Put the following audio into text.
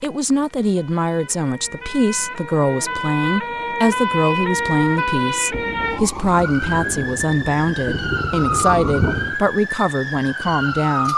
It was not that he admired so much the piece the girl was playing as the girl who was playing the piece. His pride in Patsy was unbounded and excited, but recovered when he calmed down.